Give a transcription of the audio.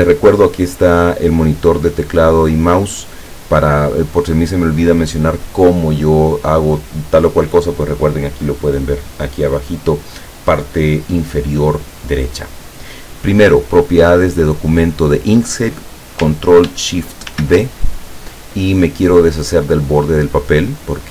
Recuerdo, aquí está el monitor de teclado y mouse. Por si a mí se me olvida mencionar cómo yo hago tal o cual cosa, pues recuerden, aquí lo pueden ver, aquí abajito, parte inferior derecha. Primero, propiedades de documento de Inkscape, Control Shift B, y me quiero deshacer del borde del papel porque